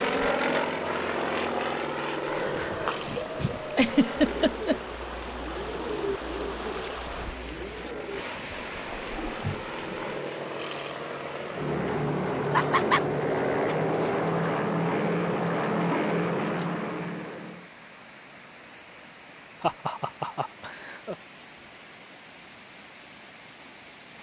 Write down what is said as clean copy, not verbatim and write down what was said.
(no speech)